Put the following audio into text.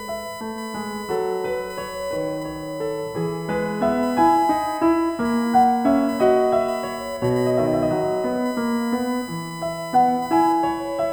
(no speech)